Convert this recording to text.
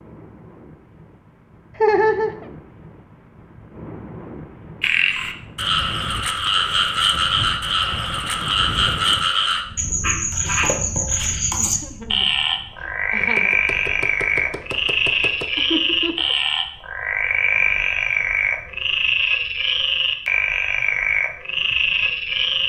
(no speech)